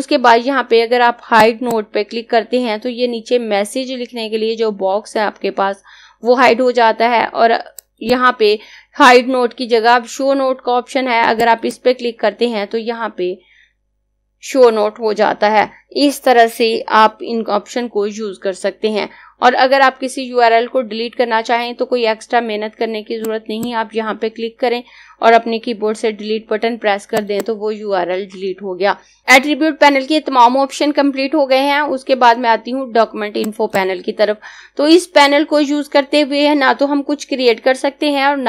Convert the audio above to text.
उसके बाद यहाँ पे अगर आप हाइड नोट पे क्लिक करते हैं तो ये नीचे मैसेज लिखने के लिए जो बॉक्स है आपके पास वो हाइड हो जाता है। और यहाँ पे हाइड नोट की जगह अब शो नोट का ऑप्शन है, अगर आप इस पे क्लिक करते हैं तो यहाँ पे शो नोट हो जाता है। इस तरह से आप इन ऑप्शन को यूज कर सकते हैं। और अगर आप किसी URL को डिलीट करना चाहें तो कोई एक्स्ट्रा मेहनत करने की जरूरत नहीं, आप यहाँ पे क्लिक करें और अपने कीबोर्ड से डिलीट बटन प्रेस कर दें तो वो URL डिलीट हो गया। एट्रीब्यूट पैनल के तमाम ऑप्शन कंप्लीट हो गए हैं। उसके बाद मैं आती हूँ डॉक्यूमेंट इन्फो पैनल की तरफ। तो इस पैनल को यूज करते हुए ना तो हम कुछ क्रिएट कर सकते हैं और